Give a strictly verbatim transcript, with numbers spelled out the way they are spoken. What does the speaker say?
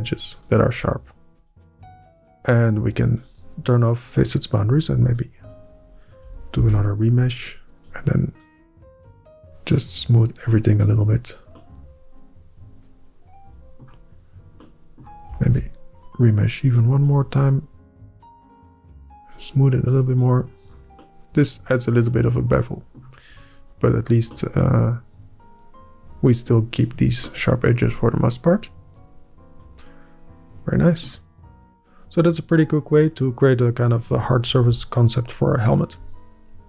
edges that are sharp. And we can turn off facets boundaries and maybe do another remesh and then just smooth everything a little bit. Maybe remesh even one more time. Smooth it a little bit more. This adds a little bit of a bevel, but at least uh, we still keep these sharp edges for the most part. Very nice. So that's a pretty quick way to create a kind of a hard surface concept for a helmet.